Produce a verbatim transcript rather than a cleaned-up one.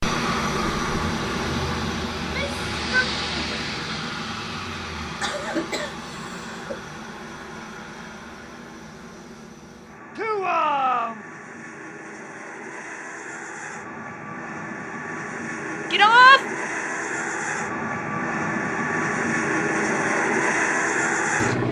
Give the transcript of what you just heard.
Get off!